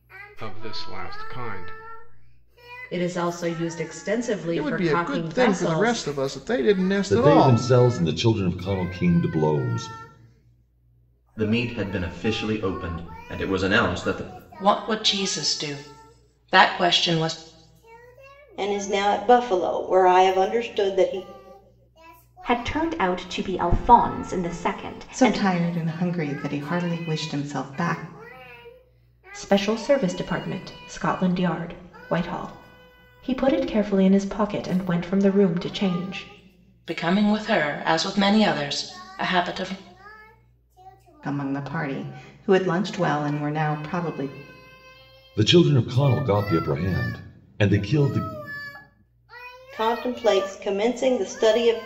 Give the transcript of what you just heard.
of this last kind. It is also used extensively for caulking vessels. It would be a good thing for the rest of us if they didn't nest at all. That they themselves and the children of Connell came to blows. The meat had been officially opened, and it was announced that What would Jesus do? That question was... And is now at Buffalo, where I have understood that he... had turned out to be Alphonse in the second. So tired and hungry that he heartily wished himself back. Special Service Department, Scotland Yard, Whitehall. He put it carefully in his pocket and went from the room to change. Becoming with her, as with many others, a habit of... among the party, who had lunched well and were now probably... The children of Connell got the upper hand, and they killed the... Contemplates commencing the study of